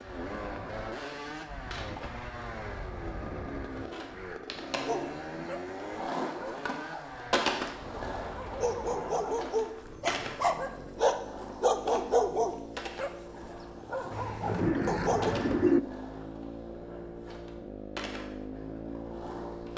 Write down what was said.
(no speech)